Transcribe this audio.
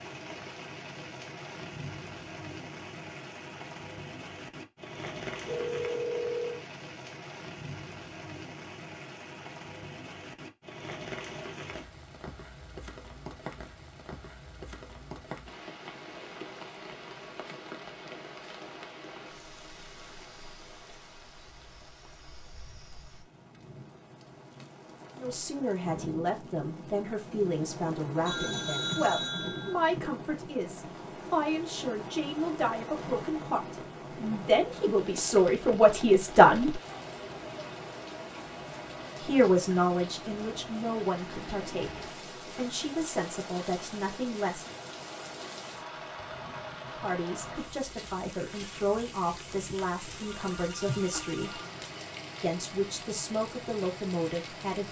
No sooner had he left them than her feelings found a rapid vent. Well, my comfort is, I am sure Jane will die of a broken heart. Then he will be sorry for what he has done. Here was knowledge in which no one could partake, and she was sensible that nothing less parties could justify her in throwing off this last encumbrance of mystery, against which the smoke of the locomotive added